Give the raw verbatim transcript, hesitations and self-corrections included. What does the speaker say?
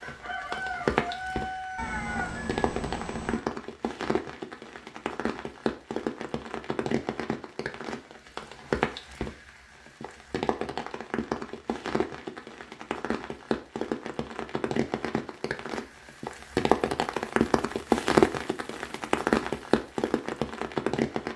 (no speech)